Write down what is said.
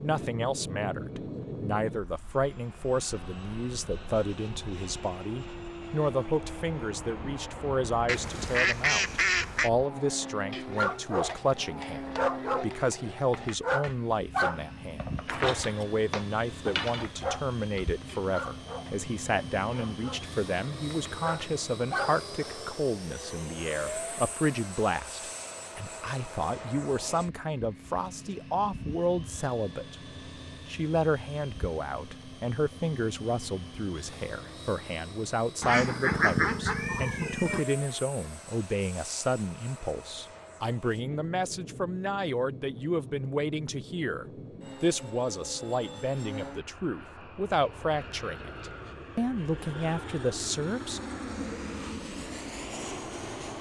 Nothing else mattered, neither the frightening force of the knees that thudded into his body, nor the hooked fingers that reached for his eyes to tear them out. All of this strength went to his clutching hand, because he held his own life in that hand, forcing away the knife that wanted to terminate it forever. As he sat down and reached for them, he was conscious of an arctic coldness in the air, a frigid blast. "And I thought you were some kind of frosty off-world celibate." She let her hand go out, and her fingers rustled through his hair. Her hand was outside of the covers, and he took it in his own, obeying a sudden impulse. "I'm bringing the message from Njord that you have been waiting to hear." This was a slight bending of the truth, without fracturing it. "And looking after the Serbs?"